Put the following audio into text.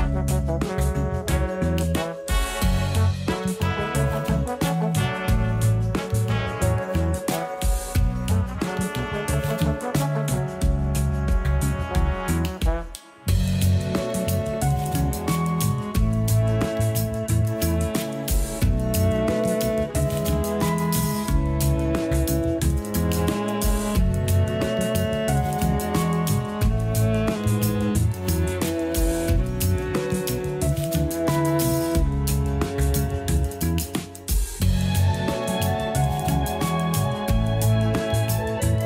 (no speech)